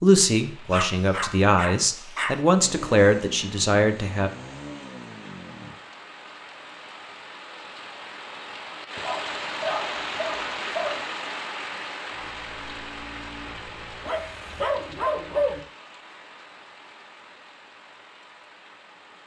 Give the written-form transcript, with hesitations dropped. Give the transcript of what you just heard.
Lucy, blushing up to the eyes, had once declared that she desired to have...